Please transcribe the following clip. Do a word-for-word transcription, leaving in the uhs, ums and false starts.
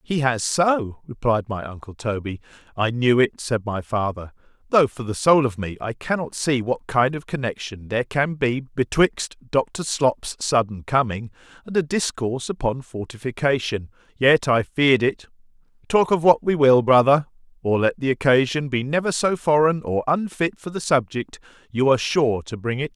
"He has so," replied my Uncle Toby. "I knew it," said my father, "though for the soul of me I cannot see what kind of connection there can be betwixt Doctor Slop's sudden coming and a discourse upon fortification, yet I feared it. Talk of what we will, brother, or let the occasion be never so foreign or unfit for the subject, you are sure to bring it